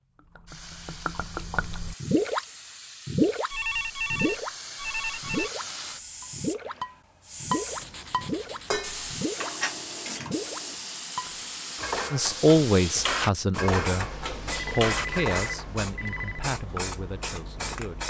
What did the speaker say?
This always has an order, called chaos when incompatible with a chosen good.